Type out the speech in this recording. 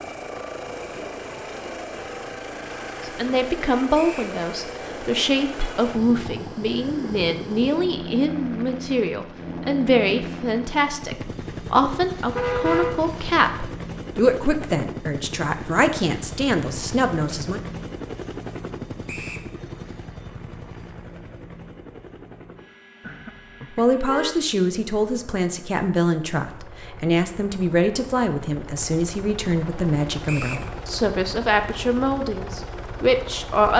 and they become bow windows, the shape of roofing being nearly immaterial and very fantastic, often a conical cap. Do it quick then, urged Trot, for I can't stand those snub noses much. While he polished the shoes, he told his plans to Cap'n Bill and Trot, and asked them to be ready to fly with him as soon as he returned with the magic umbrella. Surface of aperture moldings, rich or